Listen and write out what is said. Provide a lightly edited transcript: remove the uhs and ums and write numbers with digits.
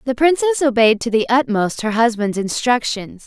The princess obeyed to the utmost her husband's instructions.